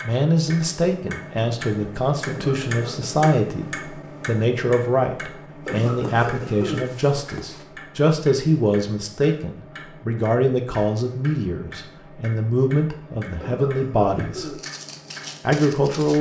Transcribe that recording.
Man is mistaken as to the constitution of society, the nature of right, and the application of justice, just as he was mistaken regarding the cause of meteors and the movement of the heavenly bodies. Agricultural